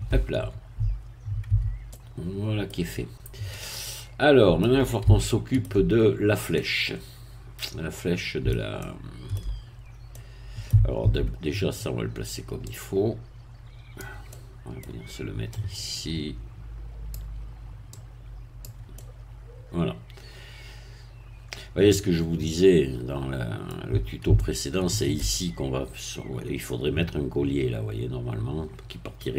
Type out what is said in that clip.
Hop là. Voilà qui est fait. Alors, maintenant, il va falloir qu'on s'occupe de la flèche. La flèche de la... Alors, déjà, ça, on va le placer comme il faut. On va venir se le mettre ici. Voilà. Vous voyez ce que je vous disais dans le tuto précédent, c'est ici qu'on va... Il faudrait mettre un collier, là, vous voyez, normalement, qui partirait